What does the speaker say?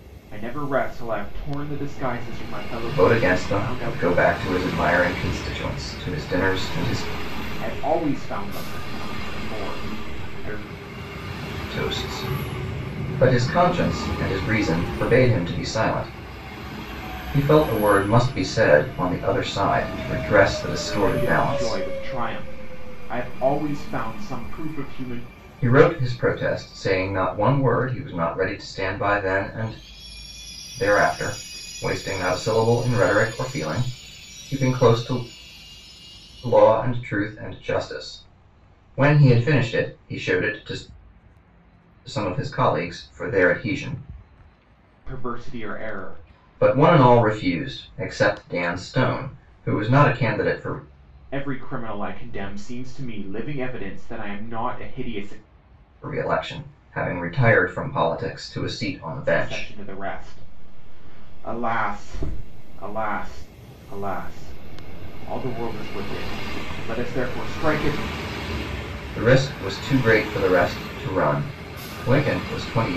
I never rest till I have torn the disguises from my fellow. Vote against them. Go back to his admiring constituents, to his dinners and his... I've always found them more toasts. But his conscience and his reason forbade him to be silent. He felt the word must be said on the other side to redress the distorted balance. Joy with triumph. I've always found some proof of human... He wrote his protest, saying not one word he was not ready to stand by then and thereafter, wasting not a syllable in rhetoric or feeling, keeping close to law and truth and justice. When he had finished it, he showed it to some of his colleagues for their adhesion. Perversity or error. But one and all refused, except Dan Stone, who was not a candidate for... Every criminal I condemn seems to me living evidence that I am not a hideous... re-election, having retired from politics to a seat on the bench. To the rest. Alas, alas, alas. All the world is wicked. Let us therefore strike it. The risk was too great for the rest to run. Lincoln was 20